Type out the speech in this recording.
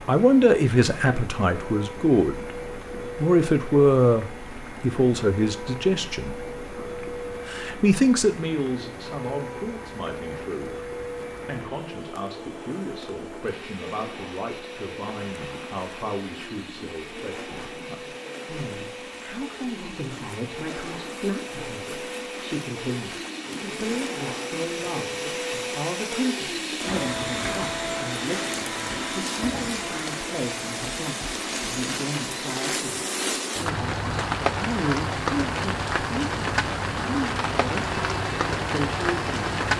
I wonder if his appetite was good, or if also his digestion. Methinks at meals some odd thoughts might intrude, and conscience ask a curious sort of question about the right divine, how far we should say question. How can we reconcile it to my conscious naturalism? She continues. The believer is so long, all the people turn to the top and listen, to simply find place in her death, and again fire to it.